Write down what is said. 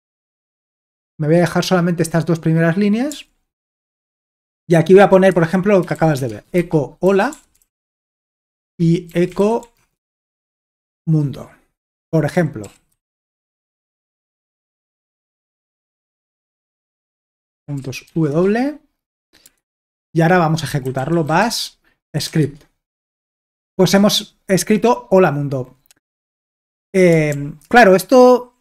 Me voy a dejar solamente estas dos primeras líneas. Y aquí voy a poner, por ejemplo, lo que acabas de ver. Eco hola y eco mundo. Por ejemplo. .w. Y ahora vamos a ejecutarlo. Bash script. Pues hemos escrito hola mundo. Claro, esto